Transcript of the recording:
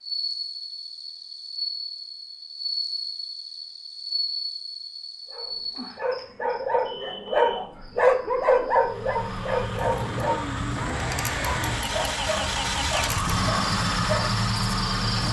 (no speech)